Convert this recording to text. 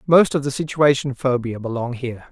Most of the situation phobia belong here.